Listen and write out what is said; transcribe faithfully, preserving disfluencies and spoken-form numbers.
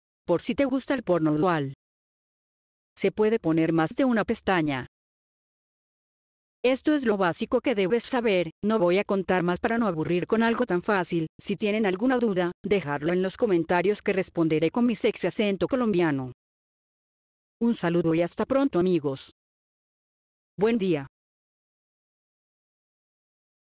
Por si te gusta el porno dual. Se puede poner más de una pestaña. Esto es lo básico que debes saber, no voy a contar más para no aburrir con algo tan fácil. Si tienen alguna duda, dejadlo en los comentarios que responderé con mi sexy acento colombiano. Un saludo y hasta pronto amigos. Buen día.